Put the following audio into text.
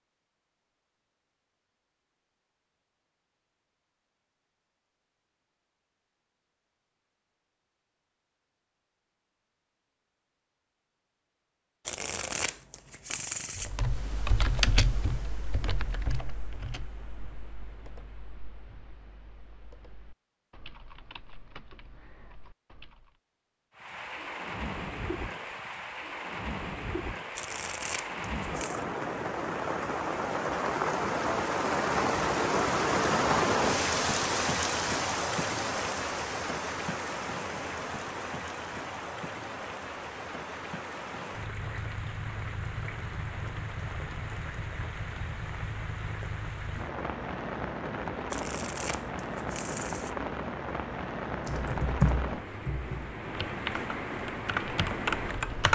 (no speech)